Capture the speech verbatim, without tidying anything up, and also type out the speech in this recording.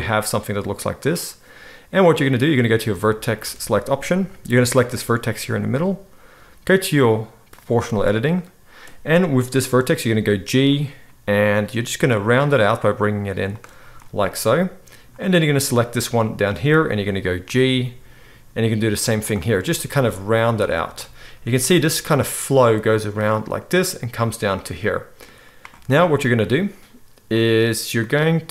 have something that looks like this. And what you're going to do, you're going to go to your vertex select option. You're going to select this vertex here in the middle. Go to your proportional editing. And with this vertex, you're going to go G, and you're just going to round it out by bringing it in like so. And then you're going to select this one down here, and you're going to go G, and you can do the same thing here, just to kind of round it out. You can see this kind of flow goes around like this and comes down to here. Now what you're going to do is you're going